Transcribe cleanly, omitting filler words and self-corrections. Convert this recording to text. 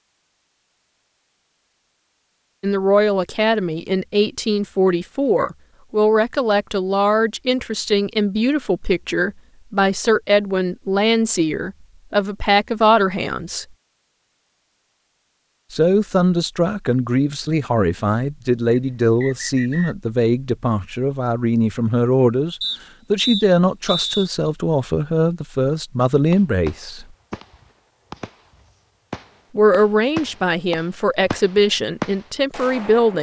in the Royal Academy in 1844 will recollect a large, interesting, and beautiful picture by Sir Edwin Landseer of a pack of otter-hounds. So thunderstruck and grievously horrified did Lady Dilworth seem at the vague departure of Irene from her orders, that she dare not trust herself to offer her the first motherly embrace. Were arranged by him for exhibition in temporary buildings